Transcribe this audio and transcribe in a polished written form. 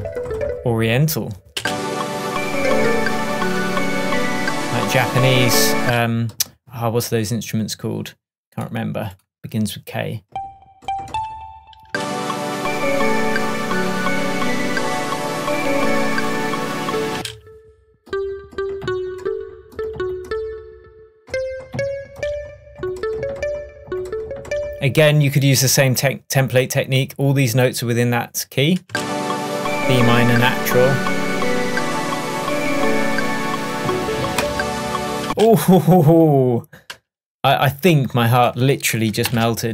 Oriental. Like Japanese, what's those instruments called? Can't remember. Begins with K. Again, you could use the same template technique. All these notes are within that key. B minor natural. Oh, I think my heart literally just melted.